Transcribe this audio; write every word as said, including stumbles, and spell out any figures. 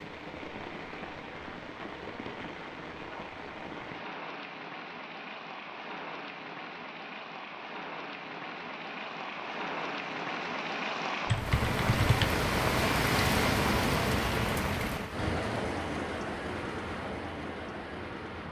(no speech)